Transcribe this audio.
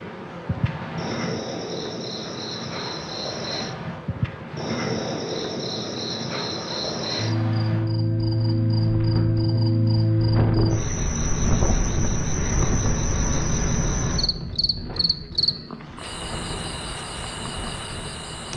(no speech)